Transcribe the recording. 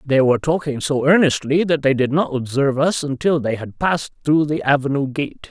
They were talking so earnestly that they did not observe us until they had passed through the avenue gate.